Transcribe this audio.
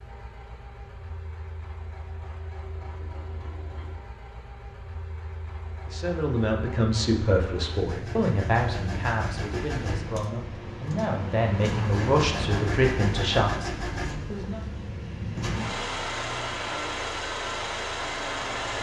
The sermon on the Mount becomes superfluous for him. Pulling about in cabs with the windows blown up, and now and then making a rush through the drip into shops.